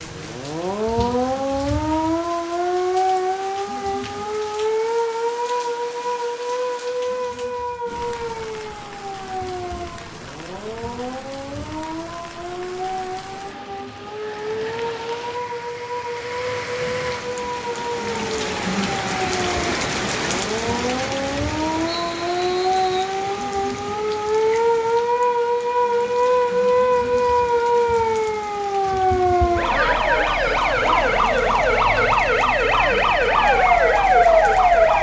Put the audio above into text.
(no speech)